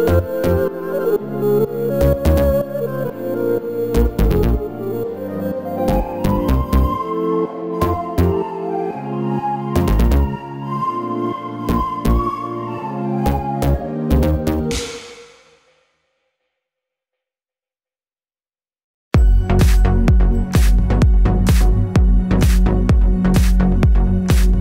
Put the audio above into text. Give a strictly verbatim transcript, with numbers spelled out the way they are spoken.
(no speech)